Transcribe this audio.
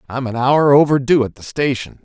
I'm an hour overdue at the station.